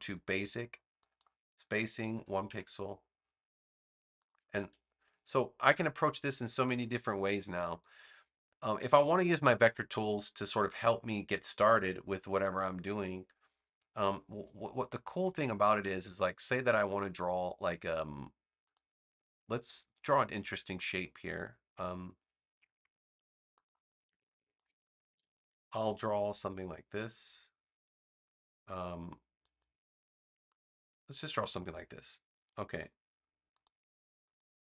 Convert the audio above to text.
to basic, spacing 1 pixel. And so I can approach this in so many different ways now. If I want to use my vector tools to sort of help me get started with whatever I'm doing, what the cool thing about it is like, say that I want to draw like, let's draw an interesting shape here. I'll draw something like this. Let's just draw something like this. Okay.